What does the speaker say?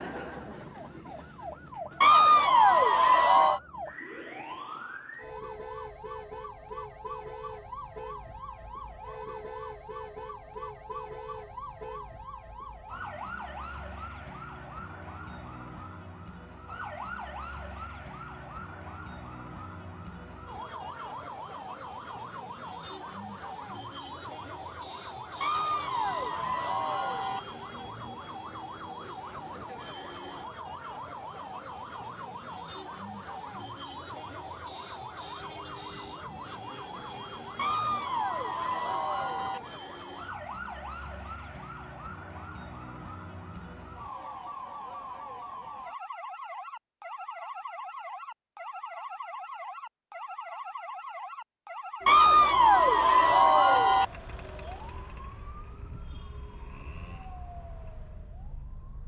(no speech)